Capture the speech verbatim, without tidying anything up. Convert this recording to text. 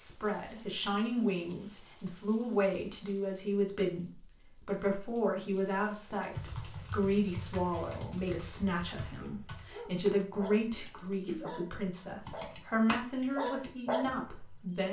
spread his shining wings and flew away to do as he was bidden, but before he was out of sight a greedy swallow made a snatch at him, and to the great grief of the princess her messenger was eaten up. Then